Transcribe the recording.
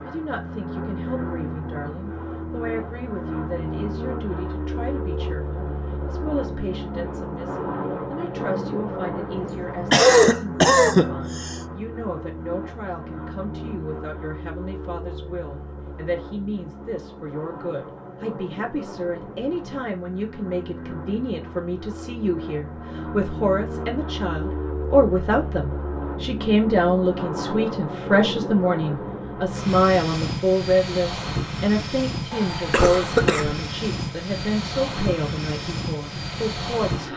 I do not think you can help grieving, darling, though I agree with you that it is your duty to try to be cheerful, as well as patient and submissive, and I trust you will find it easier as time goes on. You know that no trial can come to you without your Heavenly Father's will, and that He means this for your good. I'd be happy, sir, at any time when you can make it convenient for me to see you here, with Horace and the child, or without them." She came down looking sweet and fresh as the morning, a smile on the full red lips, and a faint tinge of rose colour on the cheeks that had been so pale the night before. "Oh, Horace!